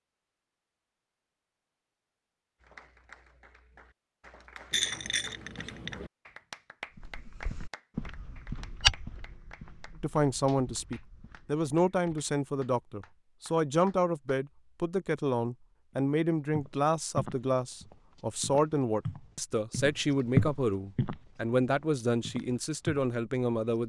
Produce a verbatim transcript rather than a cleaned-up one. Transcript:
To find someone to speak. There was no time to send for the doctor, so I jumped out of bed, put the kettle on, and made him drink glass after glass of salt and water. Esther said she would make up her room, and when that was done, she insisted on helping her mother with